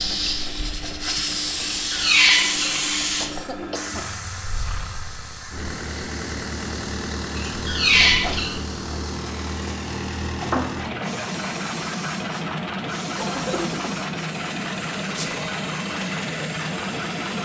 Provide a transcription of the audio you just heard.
(no speech)